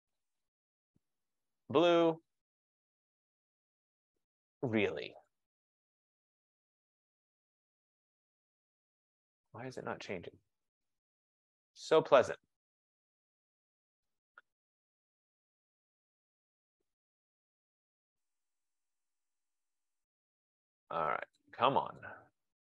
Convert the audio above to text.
Blue. Really? Why is it not changing? So pleasant. All right, come on.